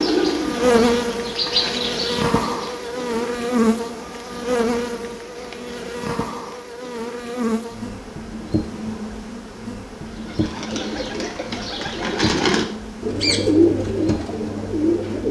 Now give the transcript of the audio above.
(no speech)